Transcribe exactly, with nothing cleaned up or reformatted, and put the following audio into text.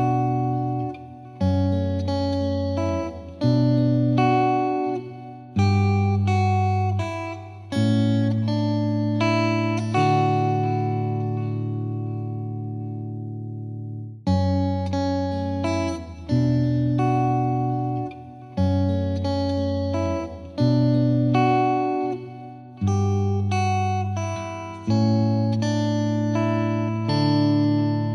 (no speech)